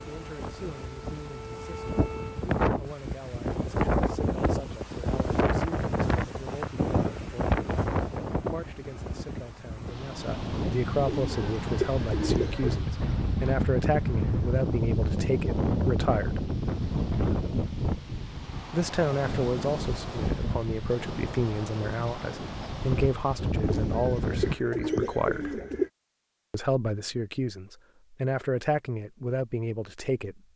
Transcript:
entering soon in the community system. I want to know it's kind of a Sikh subject for our marched against the Sikh town Nyassa, the Acropolis of which was held by the Syracusans, and after attacking it without being able to take it, retired. This town afterwards also submitted upon the approach of the Athenians and their allies, and gave hostages and all other securities required. It was held by the Syracusans, and after attacking it without being able to take it,